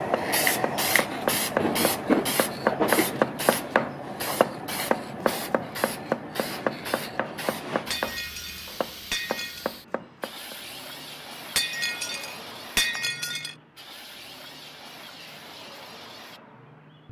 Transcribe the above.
(no speech)